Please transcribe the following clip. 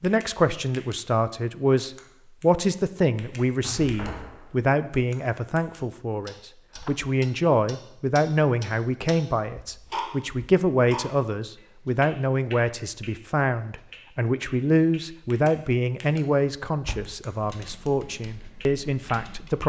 The next question that was started was, what is the thing that we receive without being ever thankful for it, which we enjoy without knowing how we came by it, which we give away to others without knowing where 'tis to be found, and which we lose without being anyways conscious of our misfortune? Is in fact the